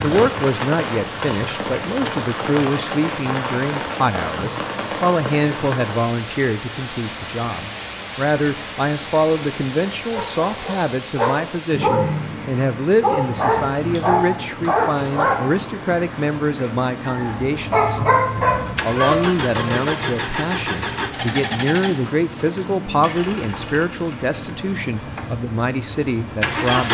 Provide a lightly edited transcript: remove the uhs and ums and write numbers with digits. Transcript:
The work was not yet finished, but most of the crew was sleeping during hot hours, while a handful had volunteered to complete the job. Rather, I have followed the conventional soft habits of my position and have lived in the society of the rich, refined, aristocratic members of my congregations. A longing that amounted to a passion to get nearer the great physical poverty and spiritual destitution of the mighty city that throbbed